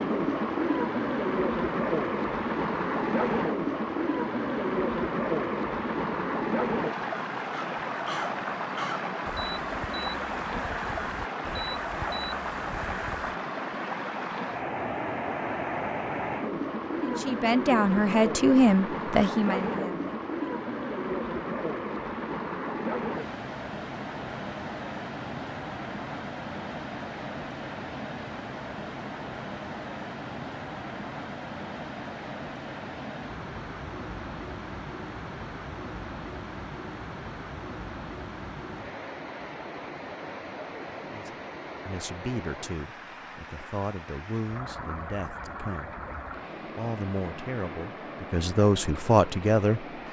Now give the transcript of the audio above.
And she bent down her head to him that he might examine it. Miss Beaver, too, at the thought of the wounds and death to come, all the more terrible because those who fought together